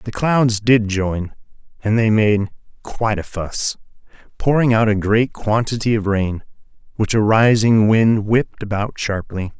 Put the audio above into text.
The clouds did join, and they made quite a fuss, pouring out a great quantity of rain, which a rising wind whipped about sharply.